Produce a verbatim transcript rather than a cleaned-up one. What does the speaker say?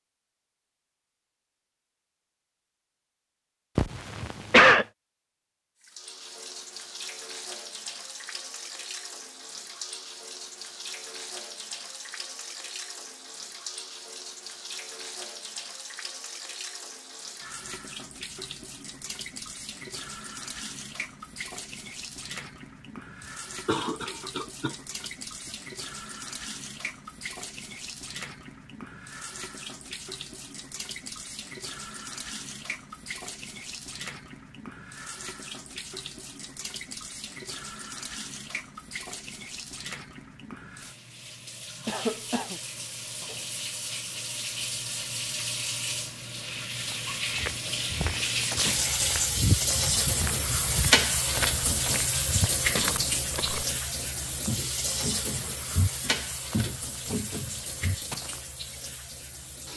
(no speech)